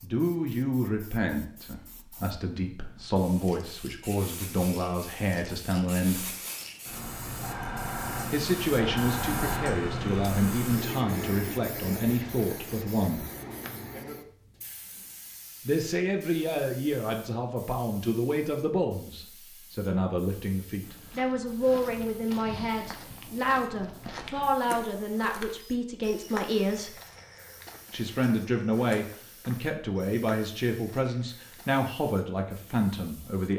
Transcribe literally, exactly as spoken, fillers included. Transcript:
Do you repent? Asked a deep, solemn voice which caused Danglars' hair to stand on end. His situation was too precarious to allow him even time to reflect on any thought but one. They say every uh, year adds half a pound to the weight of the bones, said another, lifting the feet. There was a roaring within my head, louder, far louder than that which beat against my ears. His friend had driven away, and kept away by his cheerful presence, now hovered like a phantom over the